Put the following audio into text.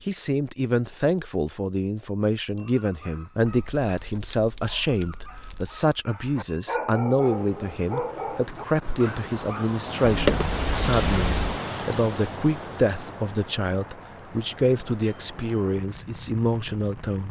He seemed even thankful for the information given him, and declared himself ashamed that such abuses, unknowingly to him, had crept into his administration. Sadness about the quick death of the child, which gave to the experience its emotional tone.